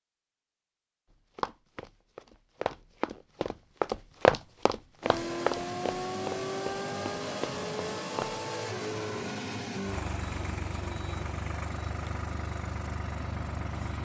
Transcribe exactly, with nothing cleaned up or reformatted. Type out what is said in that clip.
(no speech)